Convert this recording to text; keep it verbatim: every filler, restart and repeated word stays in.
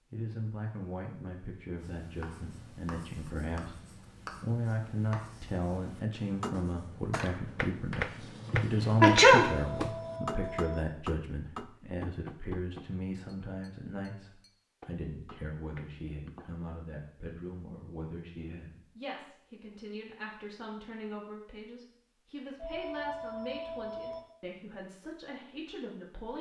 It is in black and white, my picture of that Joseph, an etching perhaps. Only I cannot tell an etching from a photographic reproduction. It is almost too terrible, the picture of that judgment, as it appears to me sometimes at nights. I didn't care whether she had come out of that bedroom or whether she had... Yes, he continued, after some turning over of pages. He was paid last on May twentieth, who had such a hatred of Napoleon.